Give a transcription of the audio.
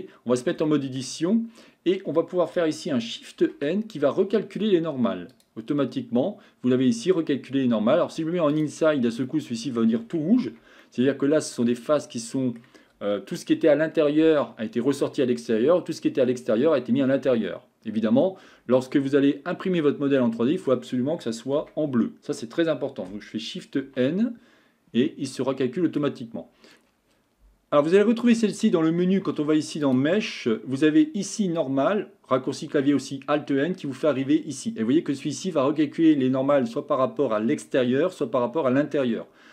On va se mettre en mode édition et on va pouvoir faire ici un Shift N qui va recalculer les normales. Automatiquement, vous l'avez ici, recalculer les normales. Alors si je le mets en inside, à ce coup, celui-ci va venir tout rouge. C'est-à-dire que là, ce sont des faces qui sont... tout ce qui était à l'intérieur a été ressorti à l'extérieur, tout ce qui était à l'extérieur a été mis à l'intérieur. Évidemment, lorsque vous allez imprimer votre modèle en 3D, il faut absolument que ça soit en bleu. Ça, c'est très important. Donc je fais Shift N et il se recalcule automatiquement. Alors vous allez retrouver celle-ci dans le menu quand on va ici dans Mesh. Vous avez ici Normal, raccourci clavier aussi Alt N qui vous fait arriver ici. Et vous voyez que celui-ci va recalculer les normales soit par rapport à l'extérieur, soit par rapport à l'intérieur.